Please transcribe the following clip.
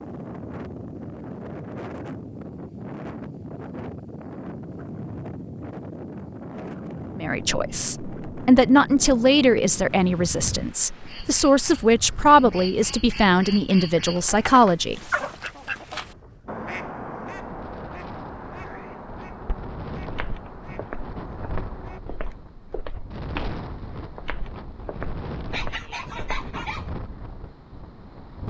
choice, and that not until later is there any resistance, the source of which probably is to be found in the individual's psychology.